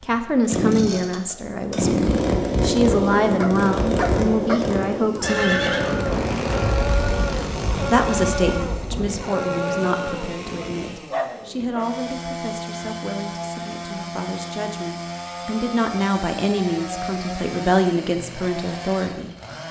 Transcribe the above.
"Catherine is coming, dear master," I whispered. "She is alive and well, and will be here, I hope, tonight." That was a statement which Miss Portman was not prepared to admit. She had already professed herself willing to submit to her father's judgment, and did not now by any means contemplate rebellion against parental authority.